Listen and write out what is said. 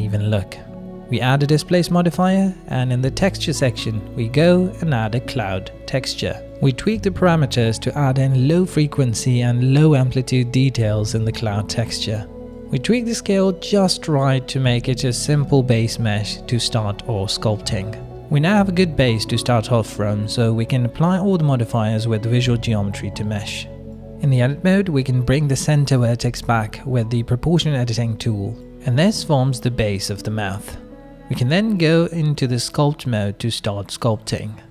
even look. We add a displace modifier, and in the texture section we go and add a cloud texture. We tweak the parameters to add in low frequency and low amplitude details in the cloud texture. We tweak the scale just right to make it a simple base mesh to start our sculpting. We now have a good base to start off from, so we can apply all the modifiers with visual geometry to mesh. In the edit mode, we can bring the center vertex back with the proportion editing tool, and this forms the base of the mouth. We can then go into the sculpt mode to start sculpting.